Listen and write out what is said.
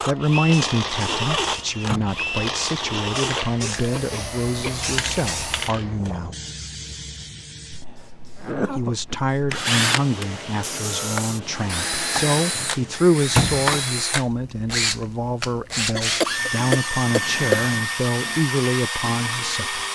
That reminds me, Captain, that you are not quite situated upon a bed of roses yourself, are you now? He was tired and hungry after his long tramp, so he threw his sword, his helmet, and his revolver belt down upon a chair and fell eagerly upon his supper.